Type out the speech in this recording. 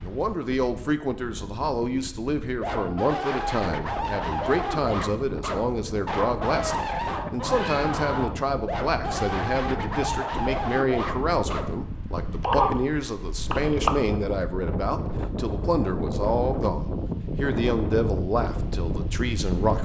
No wonder the old frequenters of the Hollow used to live here for a month at a time, having great times of it as long as their grog lasted, and sometimes having the tribe of blacks that inhabited the district to make merry and carouse with them, like the buccaneers of the Spanish Main that I have read about, till the plunder was all gone. Here the young devil laughed till the trees and rocks